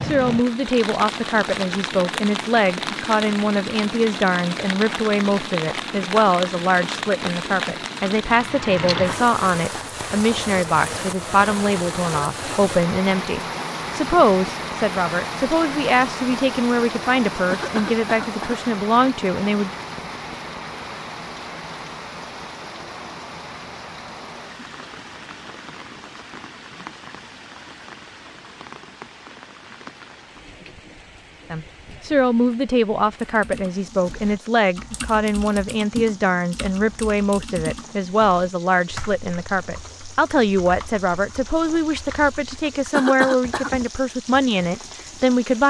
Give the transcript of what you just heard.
Cyril moved the table off the carpet as he spoke, and its leg caught in one of Anthea's darns and ripped away most of it, as well as a large split in the carpet. As they passed the table, they saw on it a missionary box with its bottom label torn off, open and empty. "Suppose," said Robert, "suppose we asked to be taken where we could find a purse, and give it back to the person it belonged to, and they would..." Cyril moved the table off the carpet as he spoke, and its leg caught in one of Anthea's darns and ripped away most of it, as well as a large slit in the carpet. "I'll tell you what," said Robert, "suppose we wish the carpet to take us somewhere where we could find a purse with money in it, then we could buy